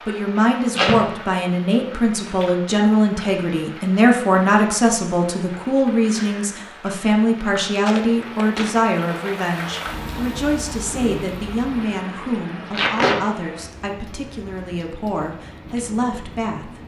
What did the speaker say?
but your mind is warped by an innate principle of general integrity and therefore not accessible to the cool reasonings of family partiality or a desire of revenge. I rejoice to say that the young man whom, of all others, I particularly abhor, has left Bath.